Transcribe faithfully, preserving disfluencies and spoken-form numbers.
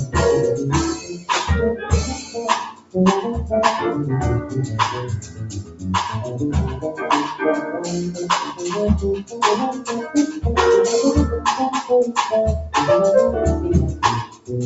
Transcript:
(no speech)